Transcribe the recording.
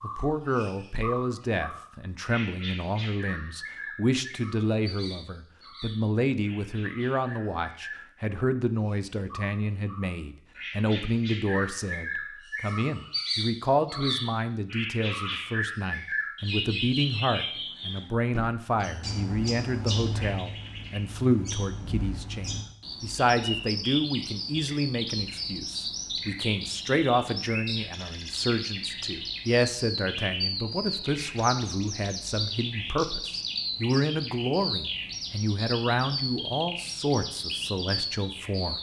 The poor girl, pale as death, and trembling in all her limbs, wished to delay her lover, but Milady, with her ear on the watch, had heard the noise D'Artagnan had made, and opening the door said, "Come in." He recalled to his mind the details of the first night, and with a beating heart and a brain on fire, he re-entered the hotel and flew toward Kitty's chamber. Besides, if they do, we can easily make an excuse. We came straight off a journey and are insurgents too. Yes, said D'Artagnan, but what if this rendezvous had some hidden purpose? You were in a glory, and you had around you all sorts of celestial forms.